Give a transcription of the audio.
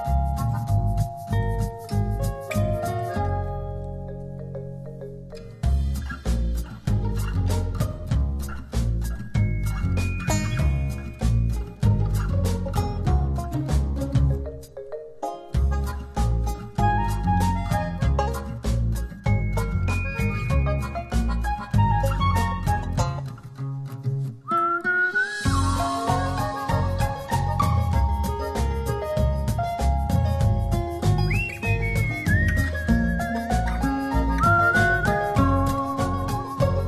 (no speech)